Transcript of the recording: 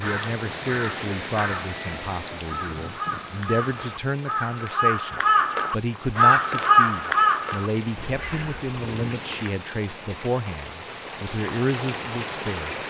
who had never seriously thought of this impossible duel, endeavoured to turn the conversation, but he could not succeed. Milady kept him within the limits she had traced beforehand, with her irresistible spirit,